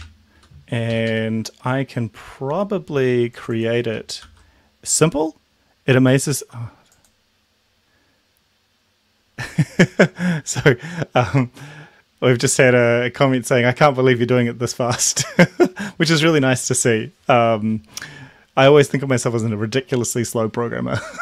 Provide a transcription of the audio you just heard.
and I can probably create it simple. It amazes. Oh. So we've just had a comment saying, I can't believe you're doing it this fast, which is really nice to see. I always think of myself as a ridiculously slow programmer.